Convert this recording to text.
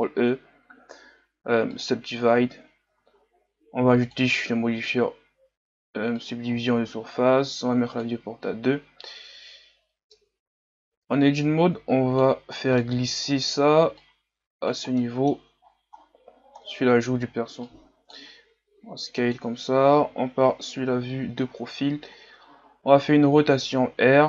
CTRL E, Subdivide. On va ajouter le modifier subdivision de surface. On va mettre la viewport à 2. En Edge Mode, on va faire glisser ça à ce niveau sur la joue du perso. On scale comme ça. On part sur la vue de profil. On va faire une rotation R.